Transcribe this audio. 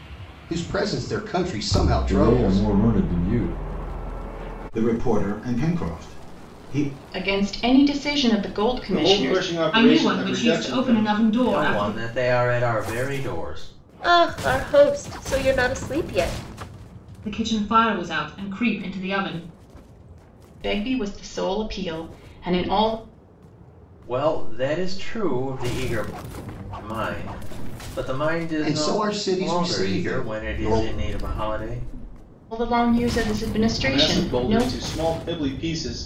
whose presence their country somehow troubles. They are more learned than you. The reporter and Pencroft. Against any decision of the Gold Commissioners. I knew one which used to open an oven door. One that they are at our very doors. Ah, our host. So you're not asleep yet. The kitchen fire was out and creep into the oven. Begbie was the sole appeal, and in all... Well, that is true of the eager mind. But the mind is no longer eager when it is in need of a holiday. All the long years of this administration, no... too small, pibbly pieces.